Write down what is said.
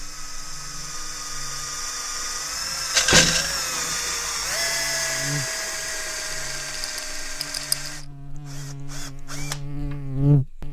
(no speech)